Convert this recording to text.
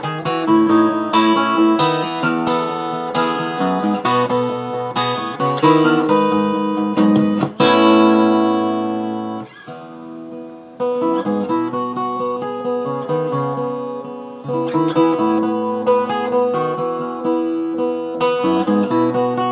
(no speech)